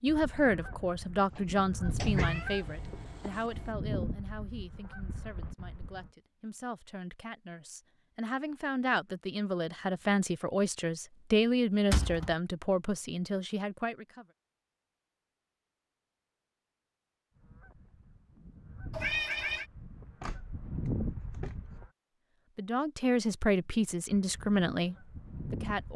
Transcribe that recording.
You have heard, of course, of Dr. Johnson's feline favorite, and how it fell ill, and how he, thinking the servants might neglect it, himself turned cat nurse, and having found out that the invalid had a fancy for oysters, daily administered them to poor Pussy until she had quite recovered. The dog tears his prey to pieces indiscriminately. The cat